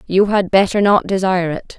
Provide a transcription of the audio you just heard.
You had better not desire it.